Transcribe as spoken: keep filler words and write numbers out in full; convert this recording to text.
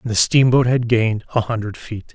The steamboat had gained a hundred feet.